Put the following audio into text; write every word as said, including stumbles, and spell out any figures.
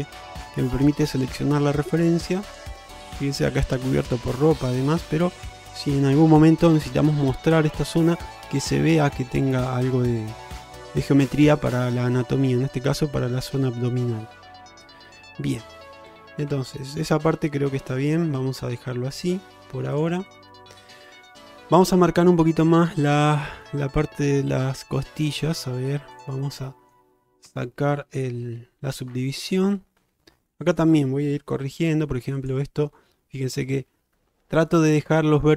que me permite seleccionar la referencia. Fíjense, acá está cubierto por ropa además, pero si en algún momento necesitamos mostrar esta zona, que se vea que tenga algo de, de geometría para la anatomía, en este caso para la zona abdominal. Bien, entonces esa parte creo que está bien, vamos a dejarlo así por ahora. Vamos a marcar un poquito más la, la parte de las costillas. A ver, vamos a sacar el, la subdivisión. Acá también voy a ir corrigiendo, por ejemplo esto, fíjense que trato de dejar los vértices